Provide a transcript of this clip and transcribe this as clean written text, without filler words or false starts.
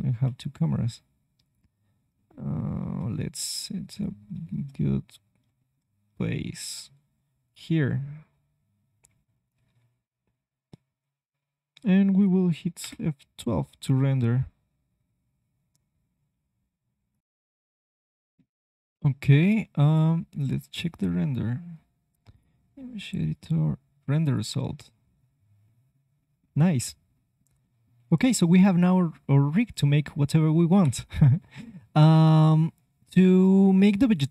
I have two cameras. It's a good place here. And we will hit F12 to render. Okay, let's check the render. Image editor, render result. Nice. Okay, so we have now our rig to make whatever we want. To make the vegetation